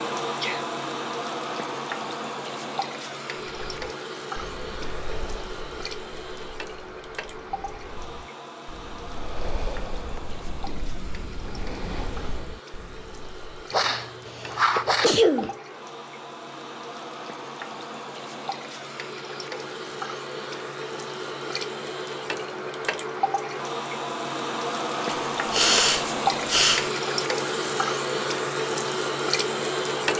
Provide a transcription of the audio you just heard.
(no speech)